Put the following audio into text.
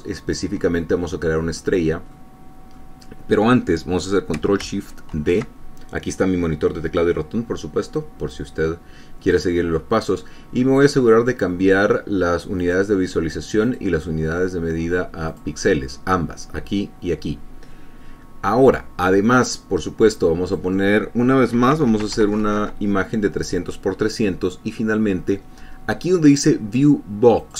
Específicamente vamos a crear una estrella. Pero antes vamos a hacer Control-Shift-D. Aquí está mi monitor de teclado y ratón, por supuesto, por si usted quiere seguir los pasos. Y me voy a asegurar de cambiar las unidades de visualización y las unidades de medida a píxeles, ambas, aquí y aquí. Ahora, además, por supuesto, vamos a poner, una vez más, vamos a hacer una imagen de 300 por 300 y finalmente, aquí donde dice View Box,